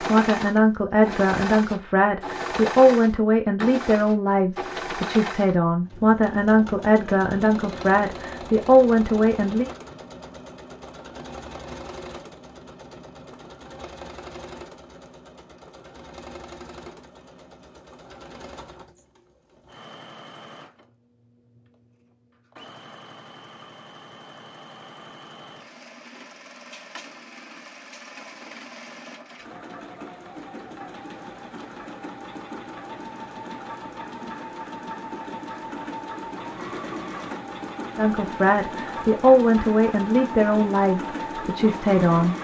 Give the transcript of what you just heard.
Mother and Uncle Edgar and Uncle Fred, they all went away and lived their own lives, but she stayed on. Mother and Uncle Edgar and Uncle Fred, they all went away and lived. Uncle Fred, they all went away and lived their own lives, but she stayed on.